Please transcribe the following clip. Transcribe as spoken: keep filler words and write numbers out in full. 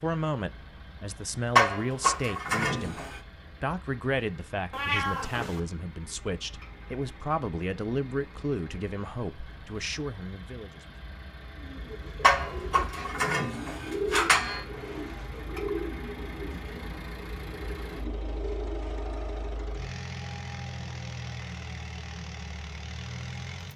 For a moment, as the smell of real steak reached him, Doc regretted the fact that his metabolism had been switched. It was probably a deliberate clue to give him hope, to assure him the villages...